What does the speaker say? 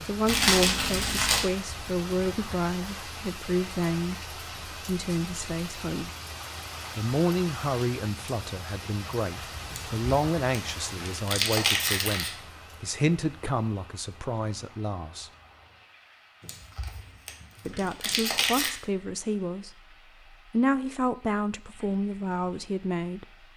He once more felt his quest for a worldly bride had proved vain, and turned his face home. The morning hurry and flutter had been great, for long and anxiously as I had waited for Wemp, his hint had come like a surprise at last. But doubtless he was quite as clever as he was, and now he felt bound to perform the vow that he had made.